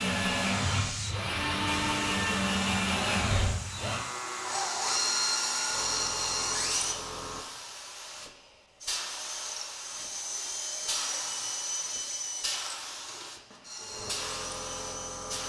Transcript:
(no speech)